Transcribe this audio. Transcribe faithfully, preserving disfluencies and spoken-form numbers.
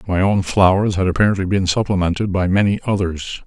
My own flowers had apparently been supplemented by many others.